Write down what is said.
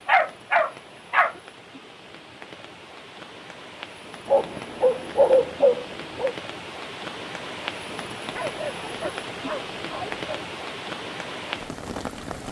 (no speech)